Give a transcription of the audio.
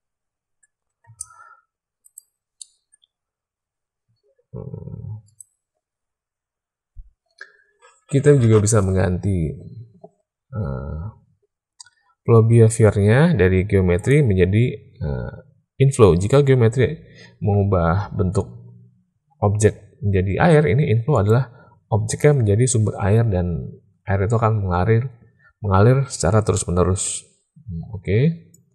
Kita juga bisa mengganti flow behavior-nya dari geometri menjadi inflow. Jika geometri mengubah bentuk objek menjadi air, ini inflow adalah objeknya menjadi sumber air dan air itu akan mengalir secara terus-menerus. Oke.